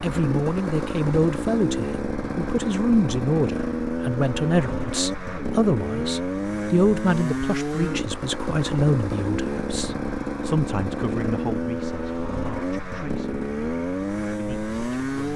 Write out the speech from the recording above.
Every morning there came an old fellow to him, who put his rooms in order, and went on errands. Otherwise, the old man in the plush breeches was quite alone in the old house, sometimes covering the whole recess.